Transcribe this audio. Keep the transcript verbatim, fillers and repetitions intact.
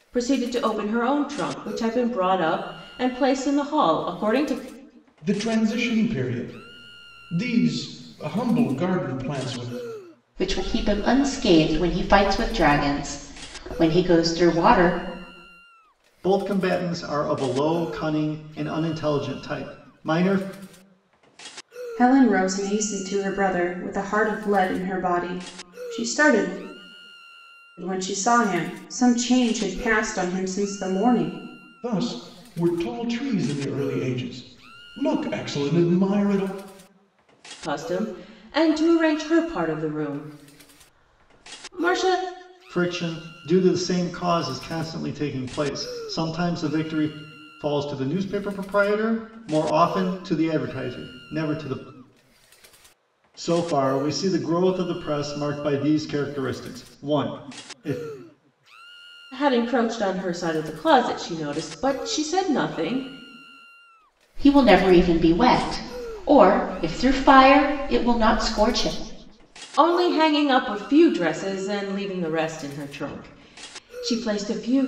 proceeded to open her own trunk, which had been brought up and placed in the hall according to the transition period. These humble garden plants with which will keep him unscathed when he fights with dragons, when he goes through water. Both combatants are of a low, cunning, and unintelligent type. Minor. Helen rose and hastened to her brother with a heart of lead in her body. She started when she saw him. Some change had passed on him since the morning. Thus were tall trees in the early ages. Look, Axel, and admire it all. Custom, and to arrange her part of the room. Marcia. Friction, due to the same cause, is constantly taking place. Sometimes the victory falls to the newspaper proprietor, more often to the advertiser, never to the... So far, we see the growth of the press marked by these characteristics. One, if... had encroached on her side of the closet, she noticed, but she said nothing. He will never even be wet, or, if through fire, it will not scorch him. Only hanging up a few dresses and leaving the rest in her trunk. She placed a few